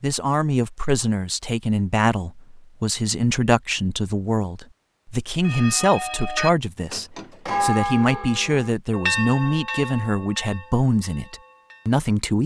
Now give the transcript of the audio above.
This army of prisoners taken in battle was his introduction to the world. The king himself took charge of this, so that he might be sure that there was no meat given her which had bones in it, nothing to eat.